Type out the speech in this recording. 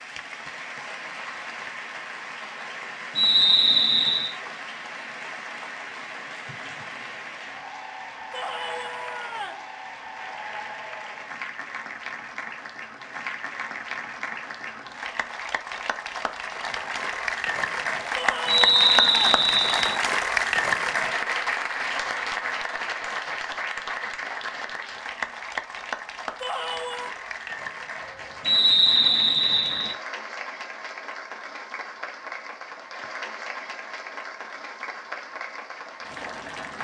(no speech)